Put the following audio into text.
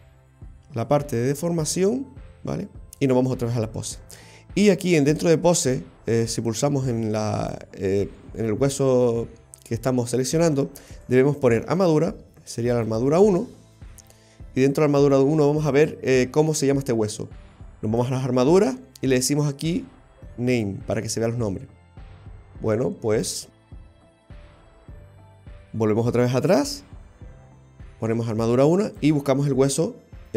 la parte de deformación, ¿vale? Y nos vamos otra vez a la pose. Y aquí dentro de pose, si pulsamos en el hueso que estamos seleccionando, debemos poner armadura, sería la armadura 1. Y dentro de la armadura 1 vamos a ver cómo se llama este hueso. Nos vamos a las armaduras y le decimos aquí name para que se vean los nombres. Bueno, pues volvemos otra vez atrás, ponemos armadura 1 y buscamos el hueso